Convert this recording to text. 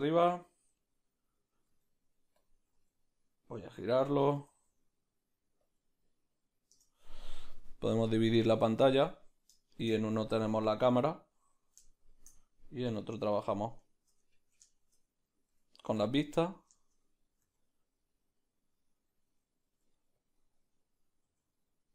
arriba. Voy a girarlo. Podemos dividir la pantalla y en uno tenemos la cámara y en otro trabajamos con las vistas.